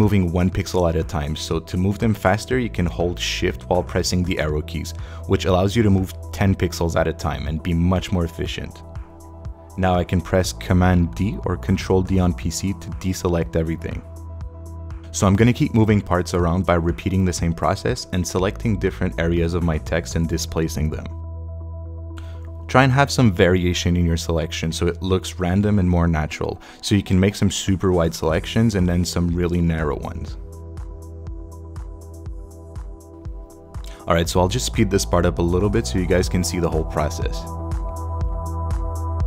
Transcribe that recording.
moving 1 pixel at a time. So to move them faster, you can hold shift while pressing the arrow keys, which allows you to move 10 pixels at a time and be much more efficient. Now I can press Command D or Control D on PC to deselect everything. So I'm going to keep moving parts around by repeating the same process and selecting different areas of my text and displacing them. Try and have some variation in your selection so it looks random and more natural, so you can make some super wide selections and then some really narrow ones. Alright, so I'll just speed this part up a little bit so you guys can see the whole process.